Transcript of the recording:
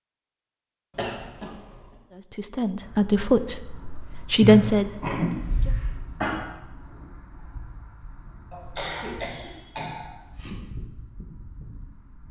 Us to stand at the foot. She then said,